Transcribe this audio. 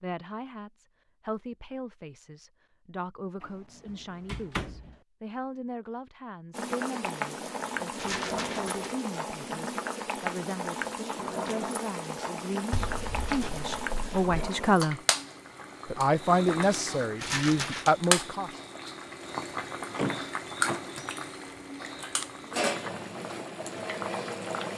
They had high hats, healthy pale faces, dark overcoats, and shiny boots. They held in their gloved hands thin umbrellas and folded evening papers that resembled thick, dirty rags of greenish, pinkish, or whitish color. But I find it necessary to use the utmost caution.